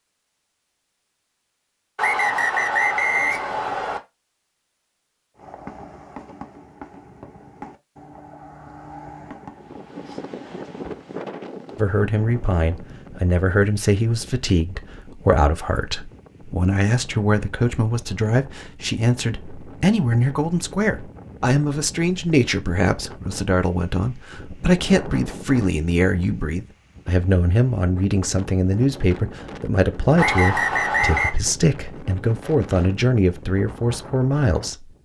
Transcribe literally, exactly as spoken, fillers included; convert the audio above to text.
Never heard him repine. I never heard him say he was fatigued or out of heart. When I asked her where the coachman was to drive, she answered, "Anywhere near Golden Square." "I am of a strange nature, perhaps," Rosa Dartle went on, "but I can't breathe freely in the air you breathe." I have known him, on reading something in the newspaper that might apply to her, take up his stick and go forth on a journey of three or four score miles.